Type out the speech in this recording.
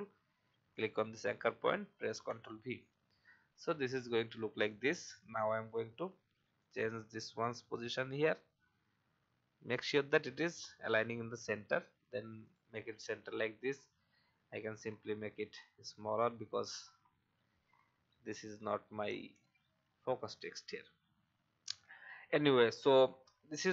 click on this anchor point, press Ctrl V. So this is going to look like this. Now I am going to change this one's position here. Make sure that it is aligning in the center, then make it center like this. I can simply make it smaller because this is not my focus text here. Anyway, so this is